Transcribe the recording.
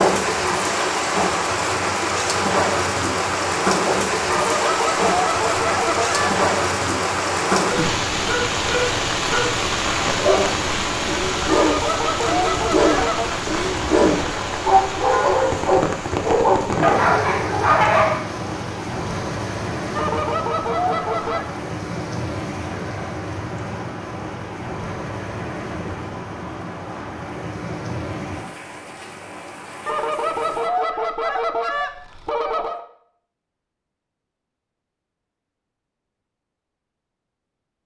(no speech)